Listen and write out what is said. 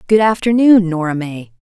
Good afternoon, Nora Mae.